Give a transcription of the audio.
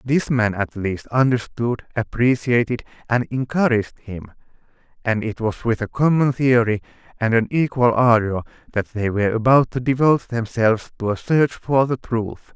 This man at least understood, appreciated, and encouraged him, and it was with a common theory and an equal ardor that they were about to devote themselves to a search for the truth.